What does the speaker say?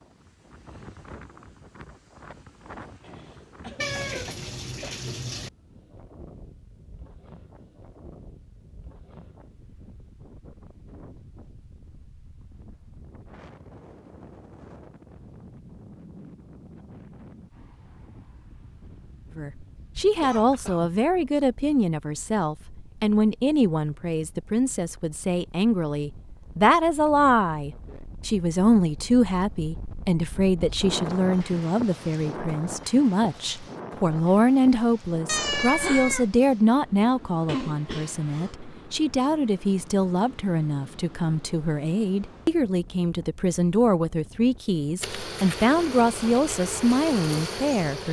She had also a very good opinion of herself, and when anyone praised the princess would say angrily, "That is a lie." She was only too happy and afraid that she should learn to love the fairy prince too much. Forlorn and hopeless, Graciosa dared not now call upon Percinet. She doubted if he still loved her enough to come to her aid. She eagerly came to the prison door with her 3 keys and found Graciosa smiling and fair.